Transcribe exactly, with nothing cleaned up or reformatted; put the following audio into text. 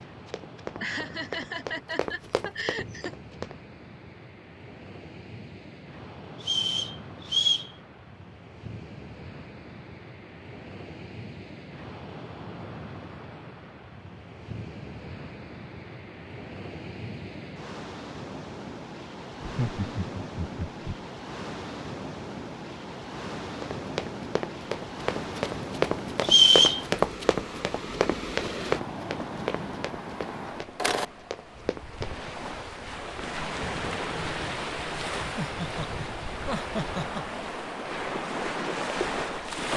Ha ha ha.